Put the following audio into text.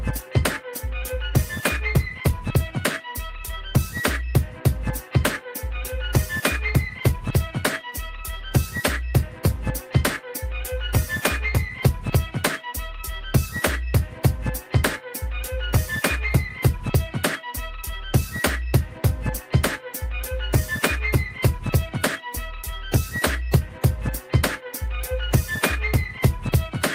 (no speech)